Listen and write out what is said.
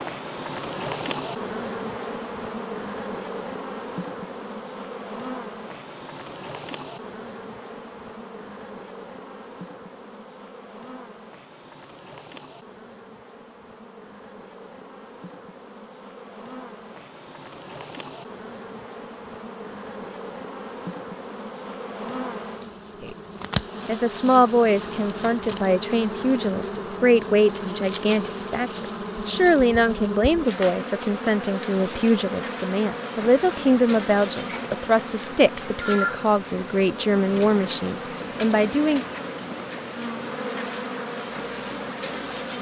If a small boy is confronted by a trained pugilist of great weight and gigantic stature, surely none can blame the boy for consenting to a pugilist's demand. The little kingdom of Belgium would thrust a stick between the cogs of the great German war machine, and by doing